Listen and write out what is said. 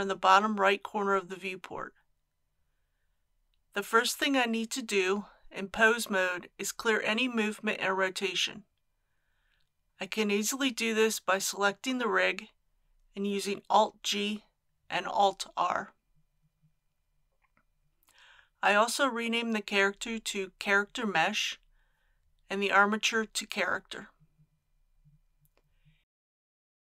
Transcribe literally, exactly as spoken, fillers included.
in the bottom right corner of the viewport. The first thing I need to do in pose mode is clear any movement and rotation. I can easily do this by selecting the rig and using Alt G and Alt R. I also rename the character to Character Mesh and the armature to Character.